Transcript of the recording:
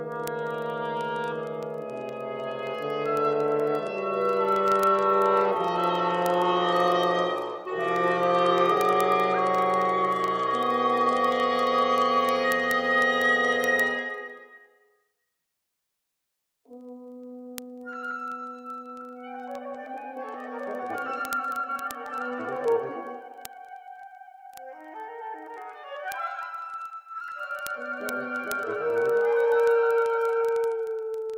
(no speech)